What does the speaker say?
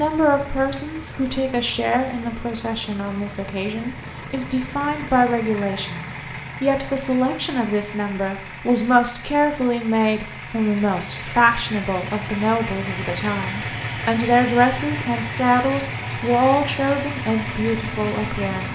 The number of persons who take a share in the procession on this occasion is defined by regulations, yet the selection of this number was most carefully made from the most fashionable of the nobles of the time, and their dresses and saddles were all chosen of beautiful appearance.